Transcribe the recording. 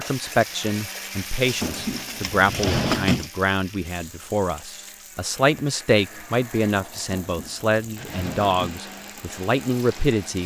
circumspection and patience to grapple with the kind of ground we had before us. A slight mistake might be enough to send both sled and dogs with lightning rapidity